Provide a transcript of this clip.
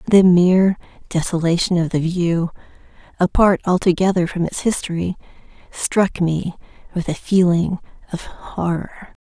The mere desolation of the view, apart altogether from its history, struck me with a feeling of horror.